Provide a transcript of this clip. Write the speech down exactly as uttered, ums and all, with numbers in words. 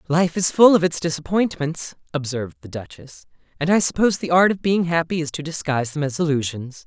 "Life is full of its disappointments," observed the Duchess, "and I suppose the art of being happy is to disguise them as illusions."